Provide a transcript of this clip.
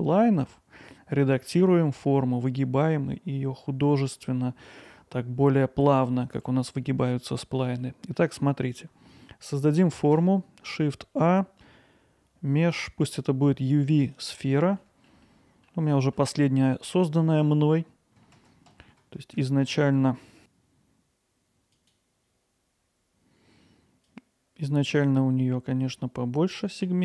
сплайнов, редактируем форму, выгибаем ее художественно, так более плавно, как у нас выгибаются сплайны. Итак, смотрите. Создадим форму Shift-A, Mesh, пусть это будет UV-сфера. У меня уже последняя созданная мной. То есть изначально у нее, конечно, побольше сегментов.